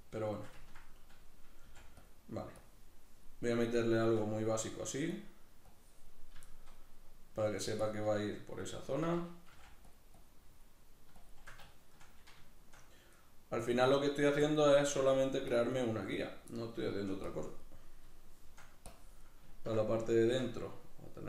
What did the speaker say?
Pero bueno. Vale. Voy a meterle algo muy básico así. Para que sepa que va a ir por esa zona. Al final lo que estoy haciendo es solamente crearme una guía. No estoy haciendo otra cosa. Para la parte de dentro